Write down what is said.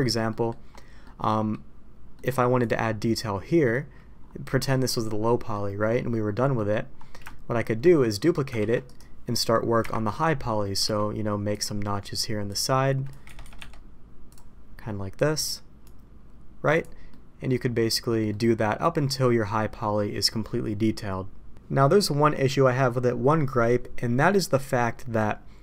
For example, if I wanted to add detail here, pretend this was the low poly, right, and we were done with it, what I could do is duplicate it and start work on the high poly. So, you know, make some notches here on the side, kind of like this, right? And you could basically do that up until your high poly is completely detailed. Now there's one issue I have with it, one gripe, and that is the fact that